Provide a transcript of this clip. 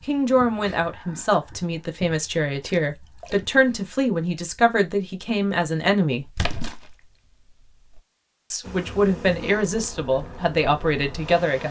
King Joram went out himself to meet the famous charioteer, but turned to flee when he discovered that he came as an enemy, which would have been irresistible had they operated together against